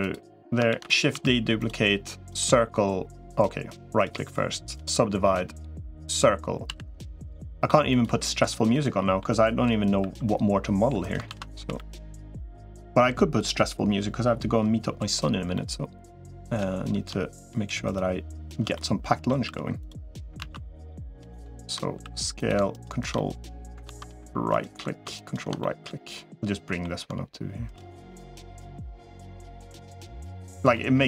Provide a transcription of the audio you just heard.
there, Shift D, duplicate, circle. Okay, right click first, subdivide, circle. I can't even put stressful music on now because I don't even know what more to model here. So, but I could put stressful music because I have to go and meet up my son in a minute. So I need to make sure that I get some packed lunch going. So scale, control, right click, control, right click. I'll just bring this one up to here. Like it makes